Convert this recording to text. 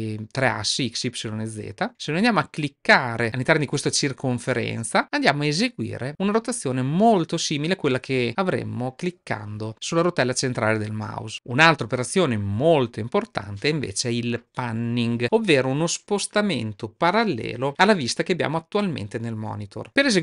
3 assi x, y e z. Se noi andiamo a cliccare all'interno di questa circonferenza, andiamo a eseguire una rotazione molto simile a quella che avremmo cliccando sulla rotella centrale del mouse. Un'altra operazione molto importante invece è il panning, ovvero uno spostamento parallelo alla vista che abbiamo attualmente nel monitor. Per